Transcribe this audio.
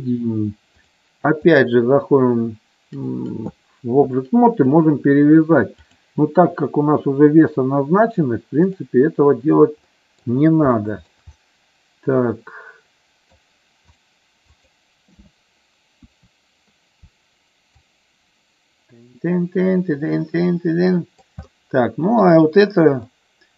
Опять же, заходим в Object Mode и можем перевязать. Но так как у нас уже веса назначены, в принципе, этого делать не надо. Так. Так, ну а вот это